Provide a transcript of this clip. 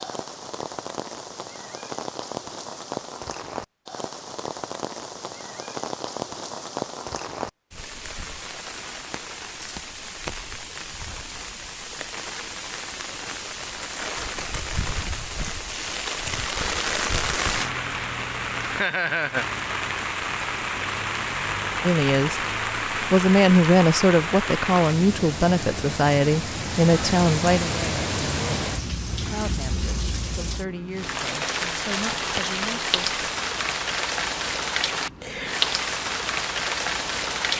Really is. Was a man who ran a sort of what they call a mutual benefit society in a town right away. Proudhampton, some 30 years ago. So much every